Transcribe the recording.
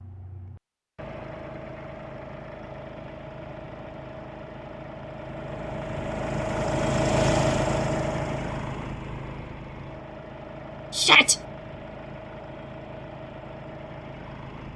Shit!